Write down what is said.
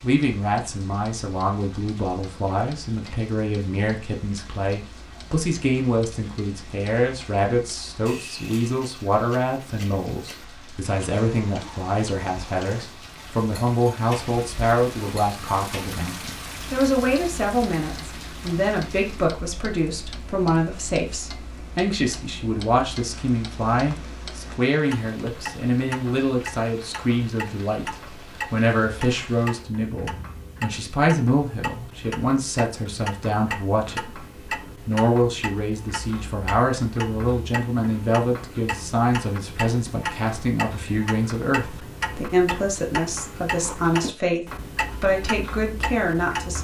Leaving rats and mice along with blue bottle flies in the piggery of mere kittens play, Pussy's game list includes hares, rabbits, stoats, weasels, water rats, and moles, besides everything that flies or has feathers, from the humble household sparrow to the black cock of the mountain. There was a wait of several minutes, and then a big book was produced from one of the safes. Anxiously she would watch the skimming fly, squaring her lips and emitting little excited screams of delight whenever a fish rose to nibble. When she spies a molehill, she at once sets herself down to watch it. Nor will she raise the siege for hours until the little gentleman in velvet gives signs of his presence by casting up a few grains of earth. The implicitness of this honest faith, but I take good care not to